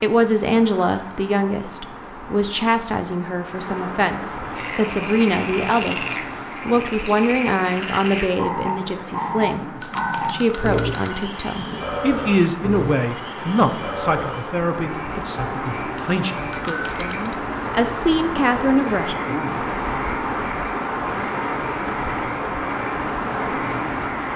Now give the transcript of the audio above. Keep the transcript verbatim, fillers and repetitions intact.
It was as Angela, the youngest, was chastising her for some offense, that Sabrina, the eldest, looked with wondering eyes on the babe in the gypsy sling. She approached on tiptoe. It is, in a way, not like psychical therapy, but psychical hygiene, he explained. As Queen Catherine of Russia.